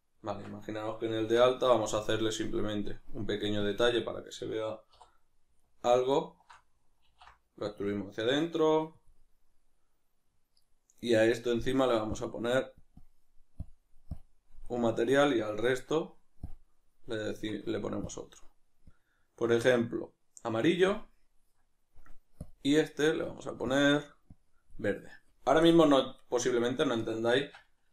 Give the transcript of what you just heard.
Vale, imaginaros que en el de alta vamos a hacerle simplemente un pequeño detalle para que se vea algo. Lo extruimos hacia adentro. Y a esto encima le vamos a poner un material y al resto le ponemos otro. Por ejemplo, amarillo. Y este le vamos a poner verde. Ahora mismo posiblemente no entendáis